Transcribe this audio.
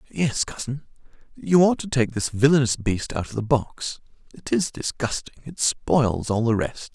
"Yes, cousin. You ought to take this villainous beast out of the box. It is disgusting. It spoils all the rest."